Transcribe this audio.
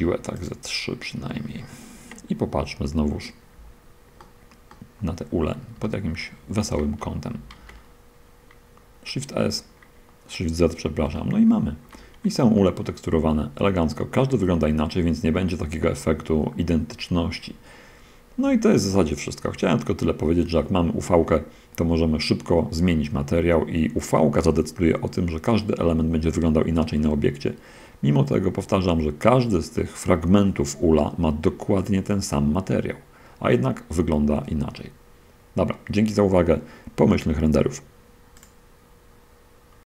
Siłę tak ze 3 przynajmniej. I popatrzmy znowuż na te ule pod jakimś wesołym kątem. Shift S, Shift Z, przepraszam. No i mamy. I są ule poteksturowane elegancko. Każdy wygląda inaczej, więc nie będzie takiego efektu identyczności. No i to jest w zasadzie wszystko. Chciałem tylko tyle powiedzieć, że jak mamy UV-kę, to możemy szybko zmienić materiał i UV-ka zadecyduje o tym, że każdy element będzie wyglądał inaczej na obiekcie. Mimo tego powtarzam, że każdy z tych fragmentów ula ma dokładnie ten sam materiał, a jednak wygląda inaczej. Dobra, dzięki za uwagę. Pomyślnych renderów.